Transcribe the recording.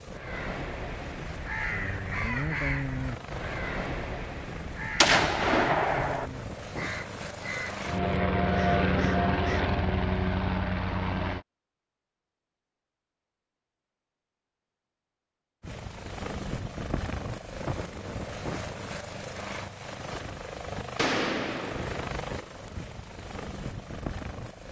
(no speech)